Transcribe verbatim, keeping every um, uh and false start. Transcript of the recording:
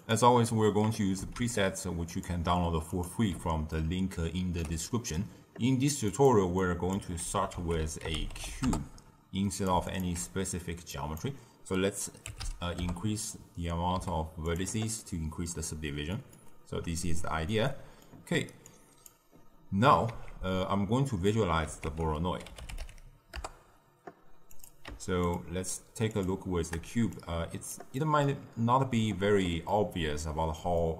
As always, we're going to use the presets which you can download for free from the link in the description. In this tutorial, we're going to start with a cube instead of any specific geometry. So let's uh, increase the amount of vertices to increase the subdivision. So this is the idea. Okay. Now uh, I'm going to visualize the Voronoi. So let's take a look with the cube. Uh, it's it might not be very obvious about how